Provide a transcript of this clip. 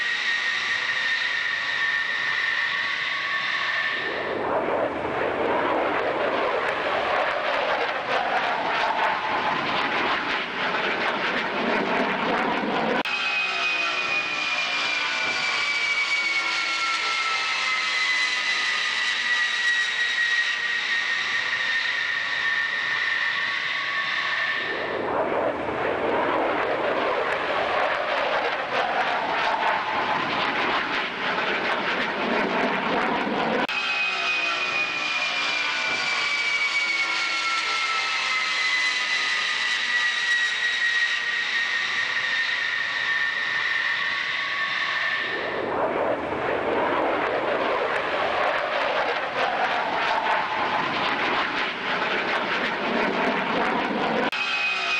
(no speech)